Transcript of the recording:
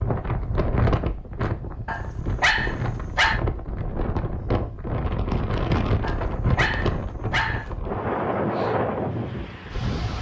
(no speech)